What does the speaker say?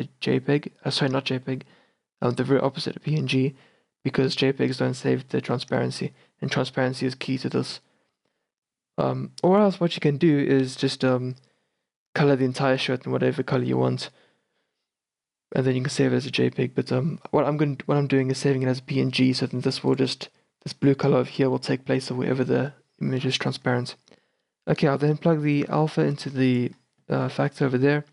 JPEG. Sorry, not JPEG. The very opposite of PNG, because JPEGs don't save the transparency, and transparency is key to this. Or else what you can do is just color the entire shot in whatever color you want, and then you can save it as a JPEG. But what I'm doing is saving it as a PNG, so then this blue color over here will take place of wherever the image is transparent. Okay, I'll then plug the alpha into the factor over there,